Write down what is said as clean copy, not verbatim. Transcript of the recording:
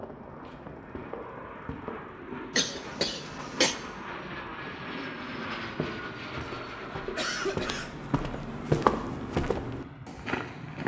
(no speech)